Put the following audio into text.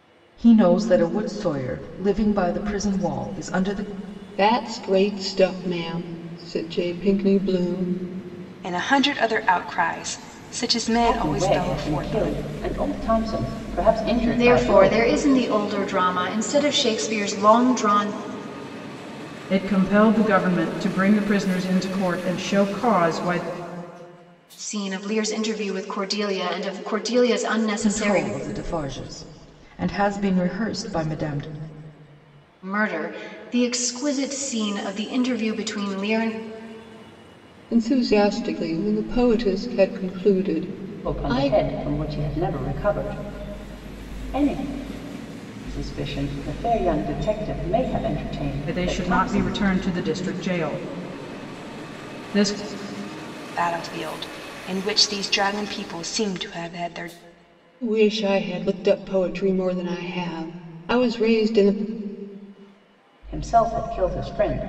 He knows that a wood sawyer living by the prison wall is under the... That's great stuff, ma'am, said J. Pinkney Bloom. And 100 other outcries, such as men always fell before them. And old Thompson, perhaps injured. Therefore, there is in the older drama, instead of Shakespeare's long-drawn... It compelled the government to bring the prisoners into court and show cause why... Scene of Lear's interview with Cordelia and of Cordelia's unnecessary... Control of the Defarges, and has been rehearsed by Madame... Murder, the exquisite scene of the interview between Lear and... Enthusiastically, when the poetess had concluded, upon the head from which he had never recovered. Any suspicion the fair young detective may have entertained. That they should not be returned to the district jail. This battlefield, in which these dragon people seem to have had their... Wish I had looked up poetry more than I have. I was raised in the... Himself had killed his friend.